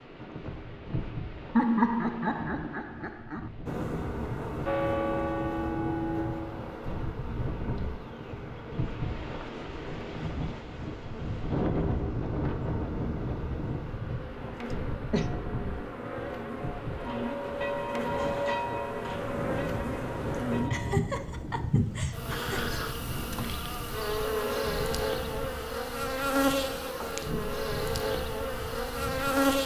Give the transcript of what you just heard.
(no speech)